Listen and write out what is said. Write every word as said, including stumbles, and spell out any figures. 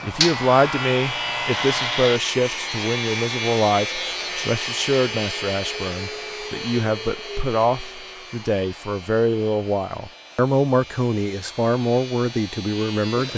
If you have lied to me, if this is but a shift to win your miserable life, rest assured, Master Ashburn, that you have but put off the day for a very little while. Guillermo Marconi is far more worthy to be remembered